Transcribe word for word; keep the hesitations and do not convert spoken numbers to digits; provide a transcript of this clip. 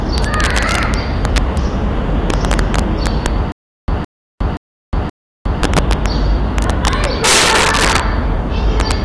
(no speech)